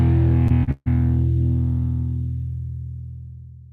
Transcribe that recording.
(no speech)